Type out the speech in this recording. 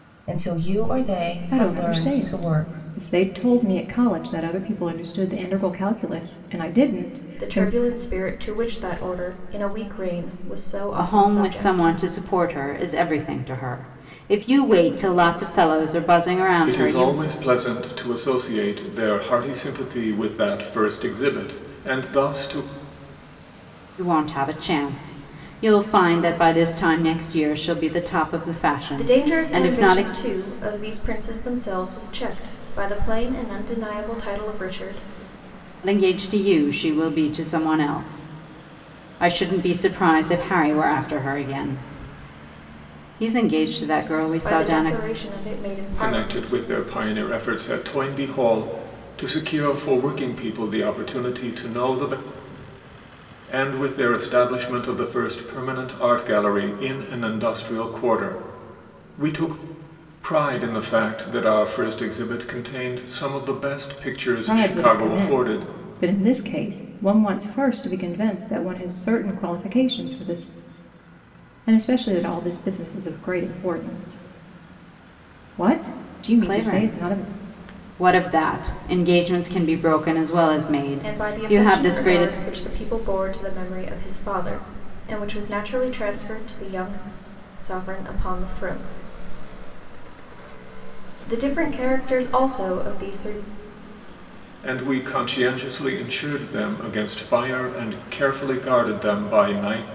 until you or they have learned to work. If they'd told me at college that other people understood the integral calculus, and I didn't... The turbulent spirit to which that order, in a weak reign, was so often A home subject. With someone to support her is everything to her. If you wait till lots of fellows are buzzing around her, It is always pleasant to associate their hearty sympathy with that first exhibit, and thus to... You won't have a chance. You'll find that by this time next year she'll be the top of the fashion. The dangerous ambition, too, of these princes themselves was checked by the plain and undeniable title of Richard. Engaged to you, she will be to someone else. I shouldn't be surprised if Harry were after her again. He's engaged to that girl we saw down at... Connected with their pioneer efforts at Toynbee Hall to secure for working people the opportunity to know the... and with their establishment of the first permanent art gallery in an industrial quarter. We took pride in the fact that our first exhibit contained some of the best pictures Chicago afforded. But in this case, one wants first to be convinced that one has certain qualifications for this, and especially that all this business is of great importance. What? Do you mean to say it's not a... What of that? Engagements can be broken as well as made. And by the affectionate regard which the people bore to the memory of his father, and which was naturally transferred to the young sovereign upon the throne. The different characters also of these three... And we conscientiously insured them against fire and carefully guarded them by night